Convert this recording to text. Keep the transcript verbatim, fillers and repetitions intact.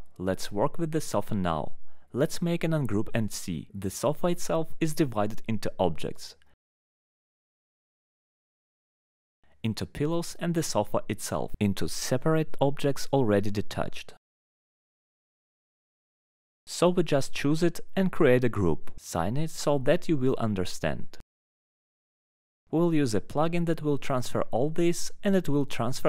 Let's work with the sofa now. Let's make an ungroup and see the sofa itself is divided into objects, into pillows and the sofa itself, into separate objects already detached. So we just choose it and create a group. Sign it so that you will understand. We'll use a plugin that will transfer all this, and it will transfer